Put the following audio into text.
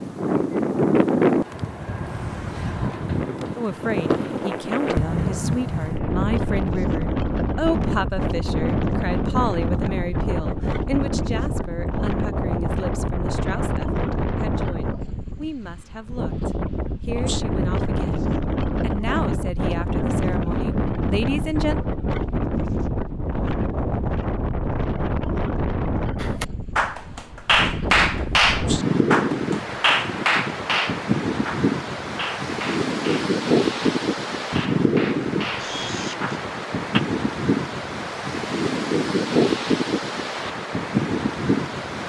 So afraid, he counted on his sweetheart, my friend River. "Oh, Papa Fisher," cried Polly with a merry peal, in which Jasper, unpuckering his lips from the Strauss effort, had joined. "We must have looked." Here she went off again. "And now," said he after the ceremony, "ladies and gentlemen..."